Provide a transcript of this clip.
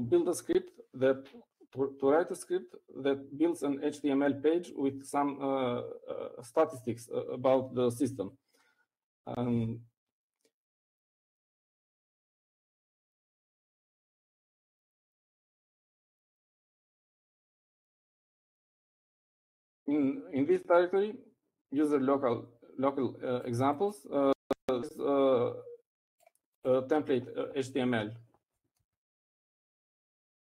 build a script that to write a script that builds an HTML page with some statistics about the system. In this directory, user local examples is template HTML.